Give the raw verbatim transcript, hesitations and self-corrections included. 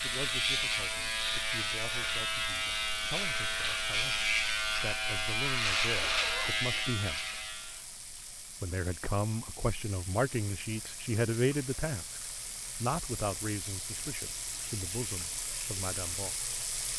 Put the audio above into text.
It was with difficulty that she had brought herself to do that, telling herself, however, that as the loom was there, it must be him. When there had come a question of marking the sheets, she had evaded the task, not without raising suspicion in the bosom of Madame Box.